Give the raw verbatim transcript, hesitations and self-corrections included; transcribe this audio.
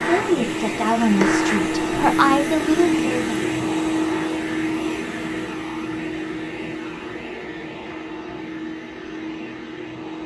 Lily stepped out on the street, her eyes a little nervous.